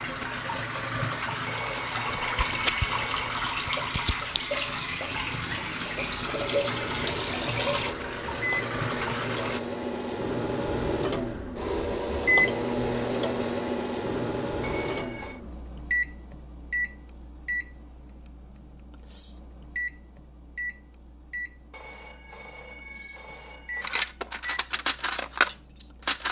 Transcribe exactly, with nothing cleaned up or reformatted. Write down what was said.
(no speech)